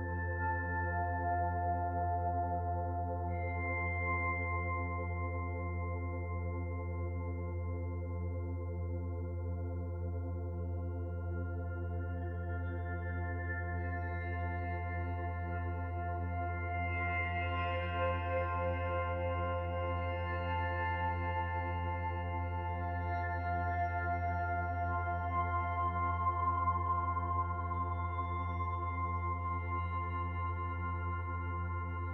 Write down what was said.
(no speech)